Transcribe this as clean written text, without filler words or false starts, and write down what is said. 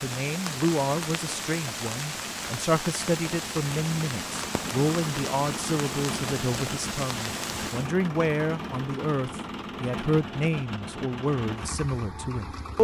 The name Luar was a strange one, and Sarka studied it for many minutes, rolling the odd syllables of it over his tongue, wondering where, on the earth, he had heard names or words similar to it.